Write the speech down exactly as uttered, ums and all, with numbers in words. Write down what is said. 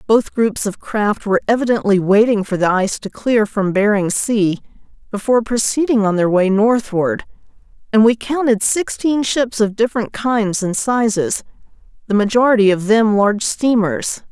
Both groups of craft were evidently waiting for the ice to clear from Bering Sea before proceeding on their way northward, and we counted sixteen ships of different kinds and sizes, the majority of them large steamers.